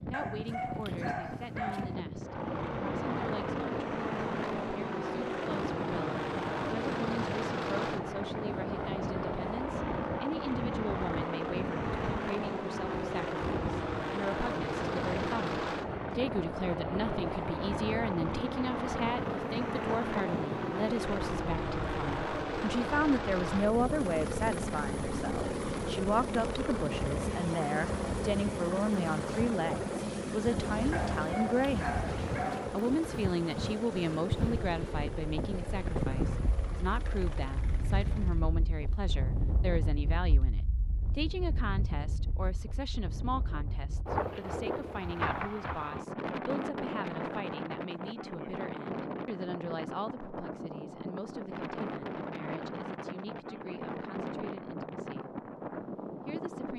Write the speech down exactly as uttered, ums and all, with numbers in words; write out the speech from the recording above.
Without waiting for orders, they sat down in the nest, crossing their legs comfortably, prepared with super clothes for Bella. Whether women's recent growth and socially recognized independence, any individual woman may waver between a craving for self-sacrifice and a repugnance to the very thought. Daegu declared that nothing could be easier, and then taking off his hat, he thanked the dwarf heartily and led his horses back to the farm. When she found that there was no other way of satisfying herself, she walked up to the bushes, and there, standing forlornly on three legs, was a tiny Italian greyhound. A woman's feeling that she will be emotionally gratified by making a sacrifice does not prove that, aside from her momentary pleasure, there is any value in it. Staging a contest, or a succession of small contests, for the sake of finding out who is boss, builds up a habit of fighting that may lead to a bitter end. That underlies all the perplexities and most of the contentment of marriage is its unique degree of concentrated intimacy. Here the supreme